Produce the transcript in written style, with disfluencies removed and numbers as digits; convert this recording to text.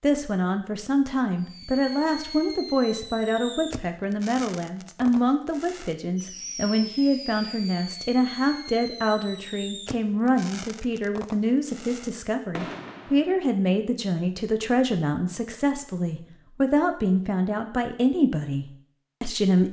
This went on for some time, but at last one of the boys spied out a woodpecker in the meadowlands among the wood pigeons, and when he had found her nest in a half-dead alder tree, came running to Peter with the news of his discovery. Peter had made the journey to the treasure mountain successfully, without being found out by anybody. Question him